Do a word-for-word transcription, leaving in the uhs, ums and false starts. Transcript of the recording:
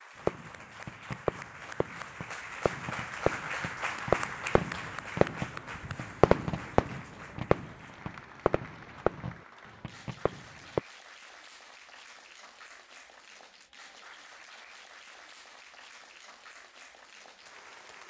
(no speech)